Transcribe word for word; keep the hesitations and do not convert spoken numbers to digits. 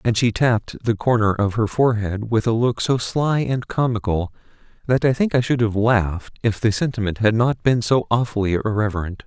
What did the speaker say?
and she tapped the corner of her forehead with a look so sly and comical that I think I should have laughed if the sentiment had not been so awfully irreverent.